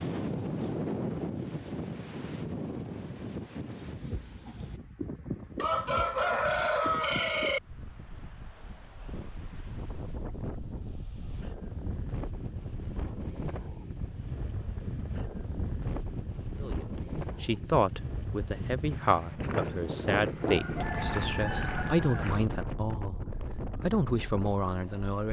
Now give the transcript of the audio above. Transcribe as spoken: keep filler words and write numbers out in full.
She thought, with a heavy heart, of her sad fate and was distressed. "I don't mind at all. I don't wish for more honor than I already